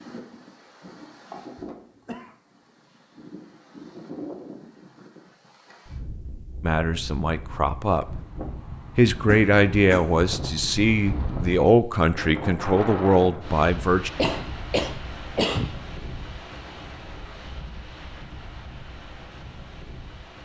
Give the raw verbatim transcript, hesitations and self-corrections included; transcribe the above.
Matterson might crop up. His great idea was to see the old country control the world by virtue